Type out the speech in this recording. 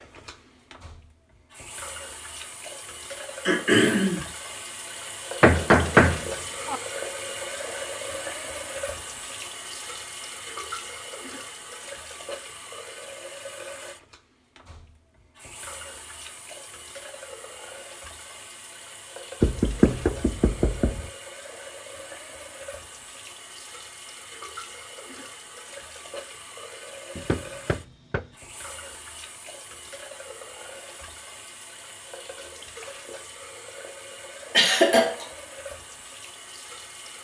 (no speech)